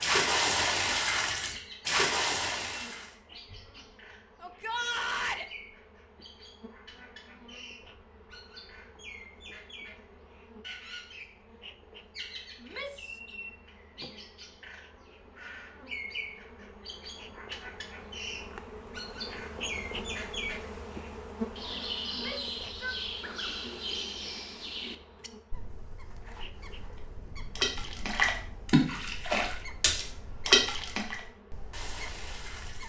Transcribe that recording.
Oh, God! Missed!